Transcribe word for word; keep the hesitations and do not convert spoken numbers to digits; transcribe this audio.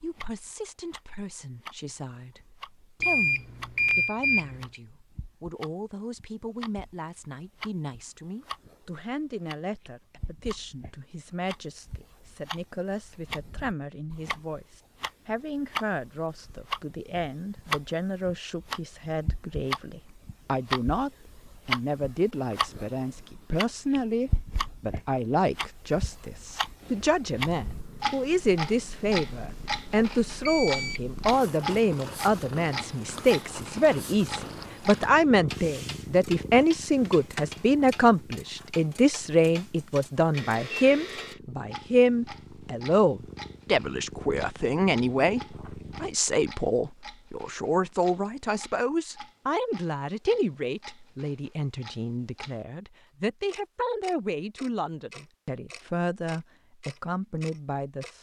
You persistent person, she sighed. Tell me, if I married you, would all those people we met last night be nice to me? To hand in a letter a petition to His Majesty, said Nicholas with a tremor in his voice. Having heard Rostov to the end, the general shook his head gravely. I do not, and never did like Speransky personally, but I like justice. To judge a man who is in disfavor and to throw on him all the blame of other men's mistakes is very easy. But I maintain that if anything good has been accomplished in this reign, it was done by him, by him alone. Devilish queer thing, anyway. I say, Paul, you're sure it's all right, I suppose? I am glad, at any rate, Lady Enterdean declared, that they have found their way to London. Carried further, accompanied by the